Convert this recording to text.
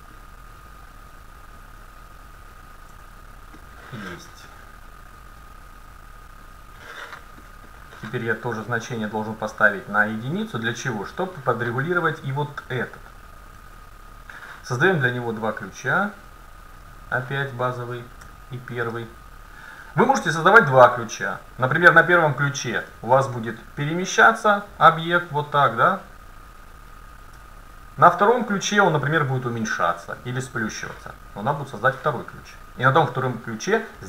Есть. Теперь я тоже значение должен поставить на единицу. Для чего? Чтобы подрегулировать и вот этот. Создаем для него два ключа. Опять базовый и первый. Вы можете создавать два ключа. Например, на первом ключе у вас будет перемещаться объект вот так, да? На втором ключе он, например, будет уменьшаться или сплющиваться. Но нам будет создать второй ключ. И на том втором ключе